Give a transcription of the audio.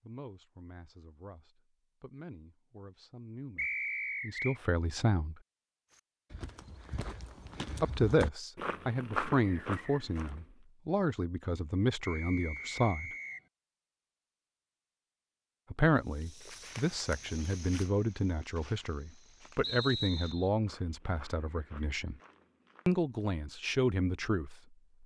The most were masses of rust, but many were of some new metal, and still fairly sound. Up to this, I had refrained from forcing them, largely because of the mystery on the other side. Apparently, this section had been devoted to natural history, but everything had long since passed out of recognition. A single glance showed him the truth.